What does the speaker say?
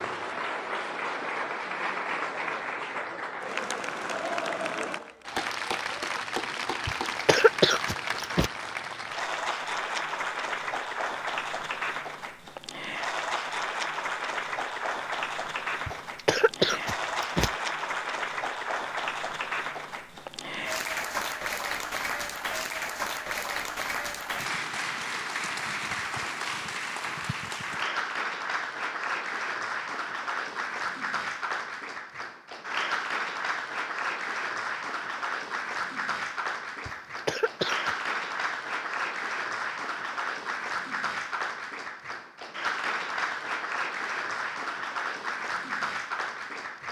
(no speech)